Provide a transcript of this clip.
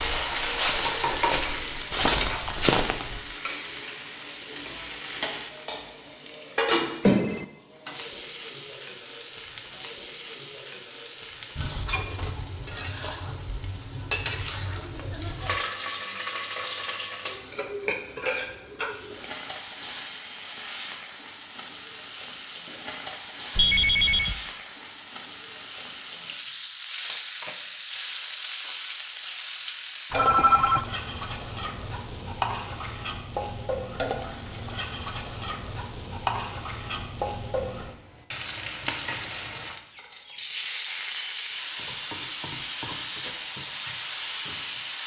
(no speech)